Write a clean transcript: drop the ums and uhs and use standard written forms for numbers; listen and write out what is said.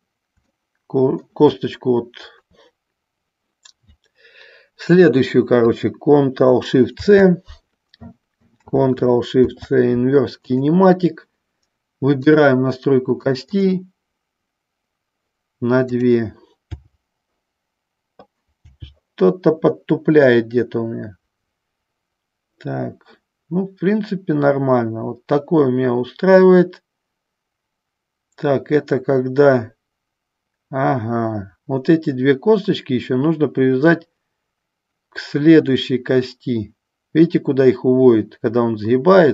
косточку вот следующую, короче, Ctrl-Shift-C, Inverse Kinematic. Выбираем настройку костей на 2. Что-то подтупляет где-то у меня. Так, ну в принципе нормально. Вот такое меня устраивает. Так, это когда... Ага, вот эти 2 косточки еще нужно привязать к следующей кости. Видите, куда их уводит, когда он сгибает?